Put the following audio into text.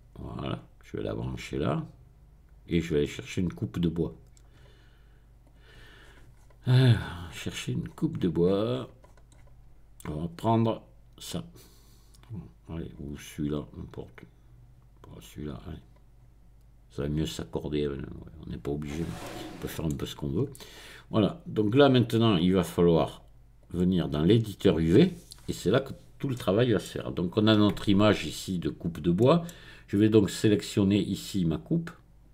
Voilà, je vais la brancher là. Et je vais aller chercher une coupe de bois. Alors, chercher une coupe de bois. On va prendre ça. Allez, ou celui-là, n'importe. Pas celui-là, allez. Ça va mieux s'accorder. On n'est pas obligé. On peut faire un peu ce qu'on veut. Voilà, donc là maintenant, il va falloir venir dans l'éditeur UV. Et c'est là que tout le travail va se faire. Donc on a notre image ici de coupe de bois. Je vais donc sélectionner ici ma coupe.